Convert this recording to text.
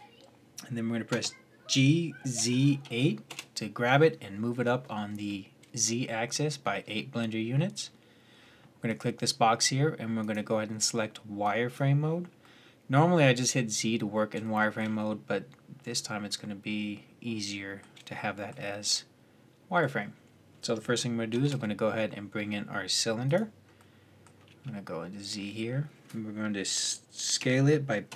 And then we're going to press GZ8 to grab it and move it up on the Z axis by 8 blender units. We're going to click this box here and we're going to go ahead and select wireframe mode. Normally I just hit Z to work in wireframe mode, but this time it's going to be easier to have that as wireframe. So the first thing I'm going to do is I'm going to go ahead and bring in our cylinder. I'm going to go into Z here and we're going to scale it by